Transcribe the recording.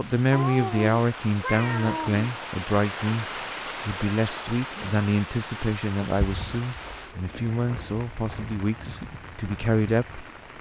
But the memory of the hour it came down that glen, a bridegroom, would be less sweet than the anticipation that I was soon, in a few months or possibly weeks, to be carried up